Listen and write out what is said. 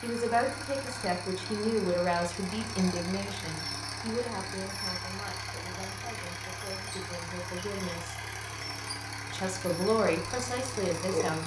He was about to take a step which he knew would arouse her deep indignation. He would have to encounter much that was unpleasant before he could win her forgiveness. Just for glory, precisely as this sounds